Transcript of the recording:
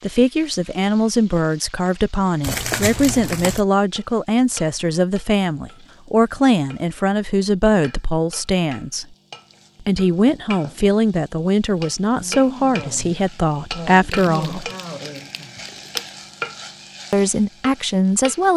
The figures of animals and birds carved upon it represent the mythological ancestors of the family, or clan, in front of whose abode the pole stands. And he went home feeling that the winter was not so hard as he had thought, after all. In actions as well